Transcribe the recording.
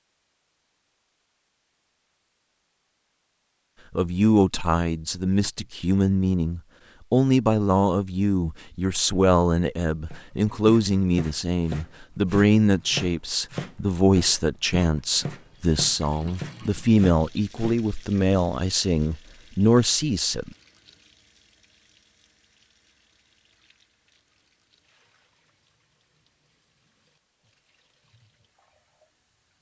Of you, O tides, the mystic human meaning, only by law of you, your swell and ebb, enclosing me the same, the brain that shapes, the voice that chants, this song, the female equally with the male I sing, nor cease at